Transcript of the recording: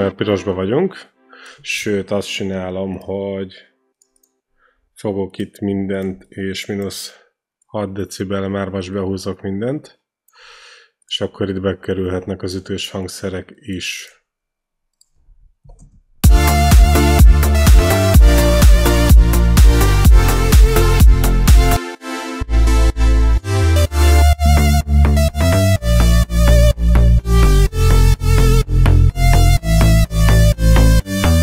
Pirosba vagyunk, sőt azt csinálom, hogy fogok itt mindent, és -6 decibel már most behúzok mindent, és akkor itt bekerülhetnek az ütős hangszerek is.